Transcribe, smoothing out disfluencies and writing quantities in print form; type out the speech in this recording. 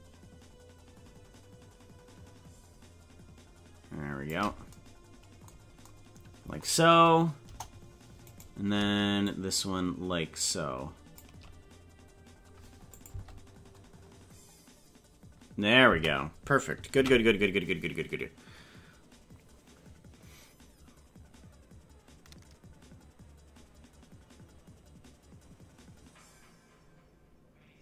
There we go. Like so. And then this one like so. There we go. Perfect. Good.